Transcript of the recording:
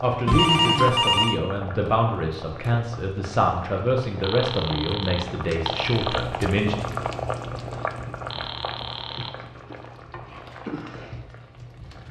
After leaving the rest of Leo and the boundaries of Cancer, the Sun traversing the rest of Leo makes the days shorter, diminishing it.